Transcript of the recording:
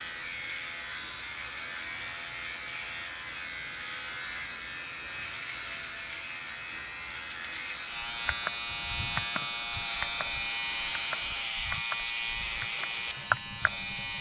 (no speech)